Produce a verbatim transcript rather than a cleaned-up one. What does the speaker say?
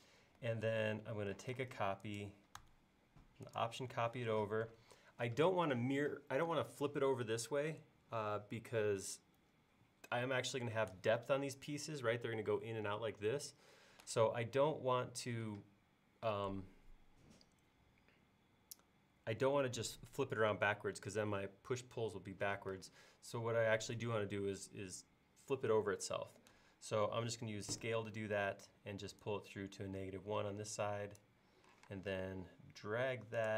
And then I'm going to take a copy, option copy it over. I don't want to mirror, I don't want to flip it over this way uh, because I am actually going to have depth on these pieces, right? They're going to go in and out like this. So I don't want to, um, I don't want to just flip it around backwards because then my push pulls will be backwards. So what I actually do want to do is, is flip it over itself. So I'm just going to use scale to do that and just pull it through to a negative one on this side and then drag that